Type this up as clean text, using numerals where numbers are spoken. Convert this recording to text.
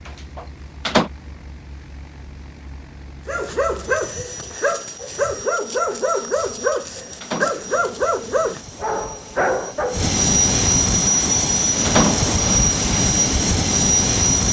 (no speech)